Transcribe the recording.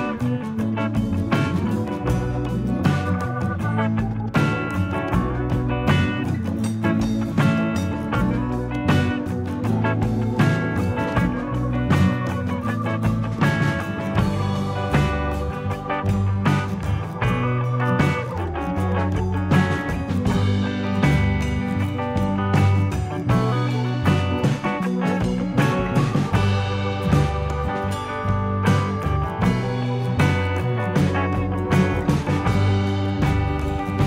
(no speech)